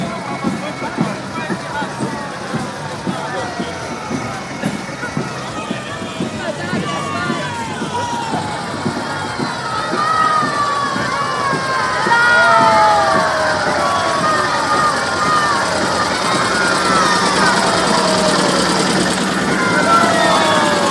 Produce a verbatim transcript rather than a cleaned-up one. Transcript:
(no speech)